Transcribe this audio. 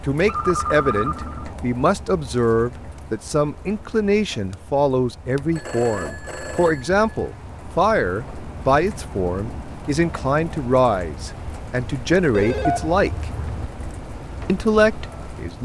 To make this evident, we must observe that some inclination follows every form. For example, fire, by its form, is inclined to rise and to generate its like. Intellect